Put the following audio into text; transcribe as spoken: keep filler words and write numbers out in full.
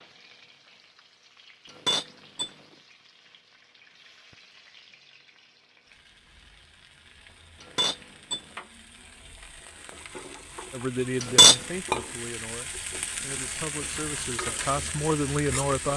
They did, uh, I think with Leonora. You know, these public services have cost more than Leonora thought.